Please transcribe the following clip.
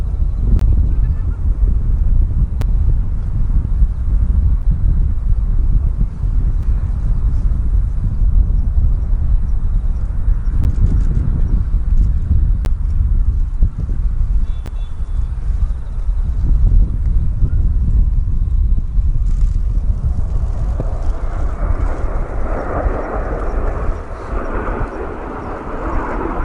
(no speech)